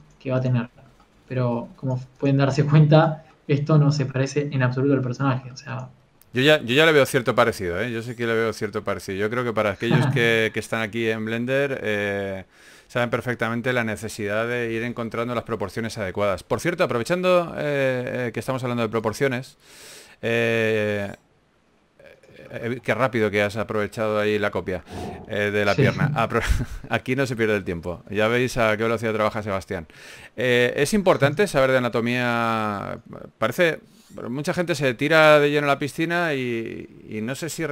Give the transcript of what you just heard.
que va a tener. Pero como pueden darse cuenta, esto no se parece en absoluto al personaje. O sea, yo ya le veo cierto parecido, ¿eh? Yo sé que le veo cierto parecido. Yo creo que para aquellos que están aquí en Blender saben perfectamente la necesidad de ir encontrando las proporciones adecuadas. Por cierto, aprovechando que estamos hablando de proporciones, qué rápido que has aprovechado ahí la copia de la pierna. Aquí no se pierde el tiempo. Ya veis a qué velocidad trabaja Sebastián. Es importante saber de anatomía. Mucha gente se tira de lleno a la piscina y no sé si